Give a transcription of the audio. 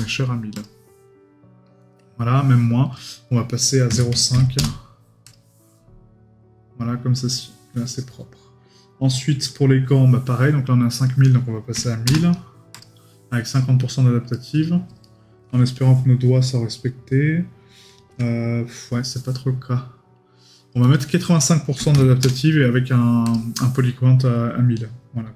cher à 1000. Voilà, même moins. On va passer à 0,5. Voilà, comme ceci. Là, c'est propre. Ensuite, pour les gants, bah, pareil. Donc là, on est à 5000, donc on va passer à 1000. Avec 50% d'adaptative. En espérant que nos doigts soient respectés. Ouais, c'est pas trop le cas. On va mettre 85% d'adaptative et avec un polyquant à 1000. Voilà.